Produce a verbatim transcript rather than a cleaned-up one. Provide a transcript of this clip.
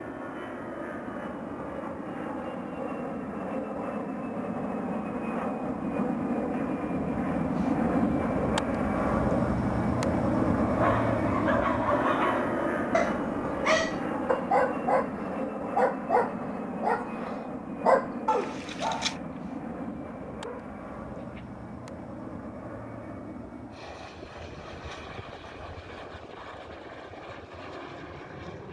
(no speech)